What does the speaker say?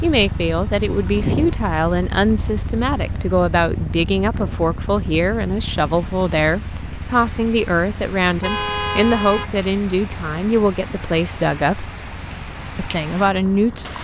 You may feel that it would be futile and unsystematic to go about digging up a forkful here and a shovelful there, tossing the earth at random, in the hope that in due time you will get the place dug up. The thing about a newt